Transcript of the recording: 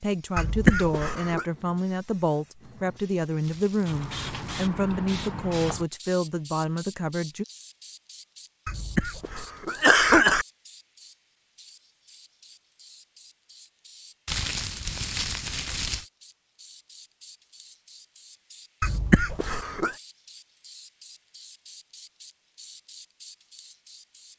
Peg trotted to the door, and after fumbling at the bolt, crept to the other end of the room, and from beneath the coals which filled the bottom of the cupboard